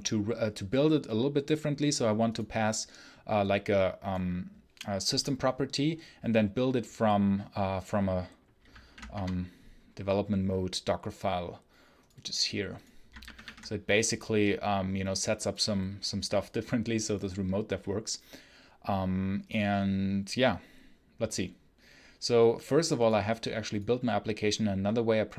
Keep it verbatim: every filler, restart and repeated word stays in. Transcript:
to uh, to build it a little bit differently. So I want to pass uh, like a, um, a system property and then build it from uh, from a um, development mode Docker file, which is here. So it basically um, you know sets up some some stuff differently so this remote dev works. Um, and yeah, let's see. So first of all, I have to actually build my application another way. I